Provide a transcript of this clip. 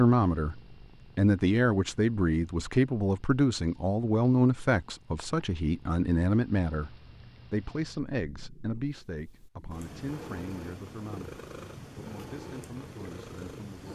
thermometer, and that the air which they breathed was capable of producing all the well-known effects of such a heat on inanimate matter, they placed some eggs and a beefsteak upon a tin frame near the thermometer, but more distant from the furnace than from the